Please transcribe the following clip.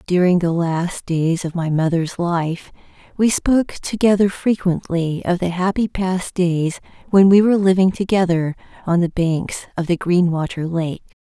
During the last days of my mother's life, we spoke together frequently of the happy past days when we were living together on the banks of the Greenwater Lake.